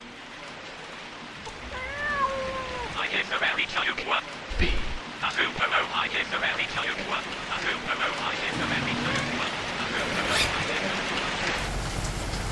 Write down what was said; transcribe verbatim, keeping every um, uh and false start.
(no speech)